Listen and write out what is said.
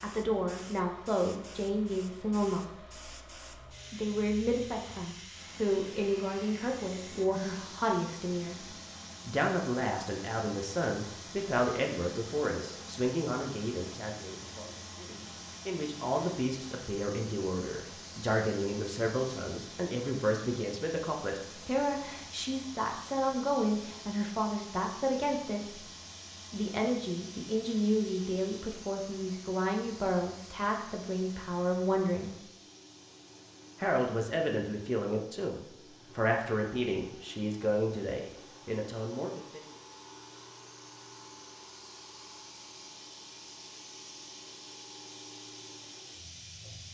At the door, now closed, Jane gave a single knock. They were admitted by Clem, who, in regarding Kirkwood, wore her haughtiest demeanor. Down at last and out in the sun, they found Edward before us, swinging on a gate and cantering across a stage in which all the beasts appear in due order, jargoning in their several tongues, and every verse begins with the couplet, "Terra, she's that set on going, and her father's that set against it." The energy, the ingenuity daily put forth in these grimy burrows taxed the brain power of wondering. Harold was evidently feeling it too, for after repeating, "She's going today," in a tone more befitting